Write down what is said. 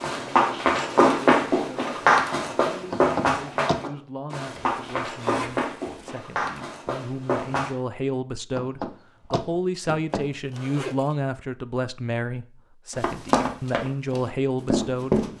Long after the blessing second, on whom the angel hail bestowed, the holy salutation used long after to blessed Mary, second, the angel hail bestowed.